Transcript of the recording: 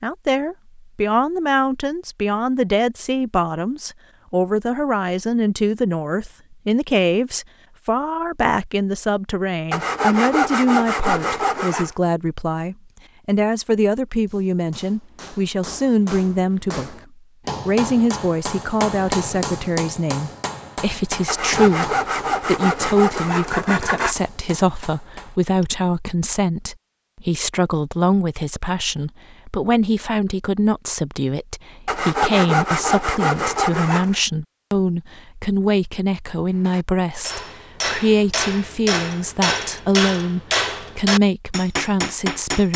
Out there, beyond the mountains, beyond the Dead Sea bottoms, over the horizon and to the north, in the caves, far back in the subterrane." "I'm ready to do my part," was his glad reply. "And as for the other people you mention, we shall soon bring them to book." Raising his voice, he called out his secretary's name. "If it is true that you told him you could not accept his offer without our consent, he struggled long with his passion, but when he found he could not subdue it, he came a suppliant to her mansion. Alone can wake an echo in my breast, creating feelings that alone can make my tranced spirit